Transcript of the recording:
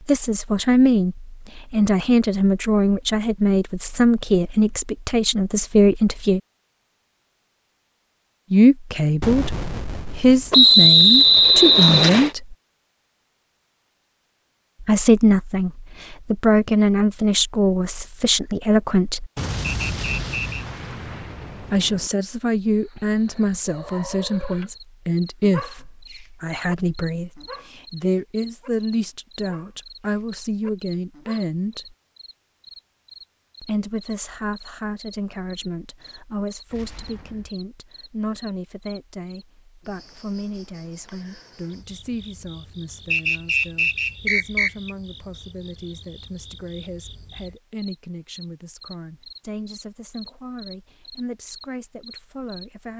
"This is what I mean," and I handed him a drawing which I had made with some care in expectation of this very interview. "You cabled his name to England?" I said nothing. The broken and unfinished scrawl was sufficiently eloquent. "I shall satisfy you and myself on certain points, and if," I hardly breathed, "there is the least doubt, I will see you again, and with this half-hearted encouragement I was forced to be content, not only for that day, but for many days when... "Don't deceive yourself, Miss Van Arsdale. It is not among the possibilities that Mr. Grey has had any connection with this crime." "Dangers of this inquiry, and the disgrace that would follow if I